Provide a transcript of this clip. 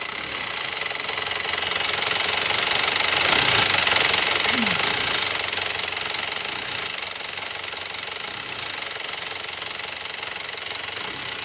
(no speech)